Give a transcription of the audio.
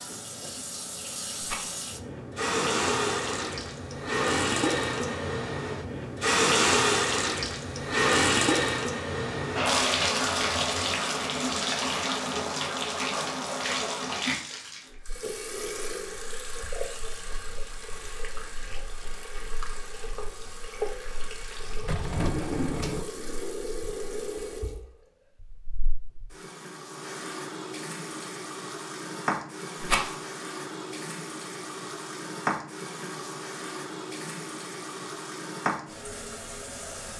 (no speech)